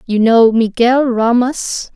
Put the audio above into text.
You know Miguel Ramos?